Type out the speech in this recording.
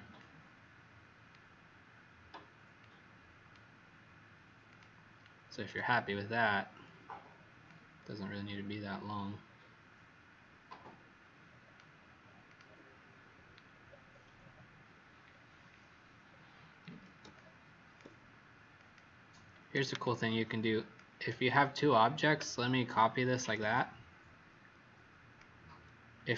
So if you're happy with that, it doesn't really need to be that long. Here's a cool thing you can do. If you have two objects, let me copy this like that. If